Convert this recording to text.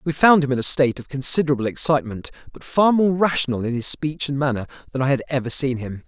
We found him in a state of considerable excitement, but far more rational in his speech and manner than I had ever seen him.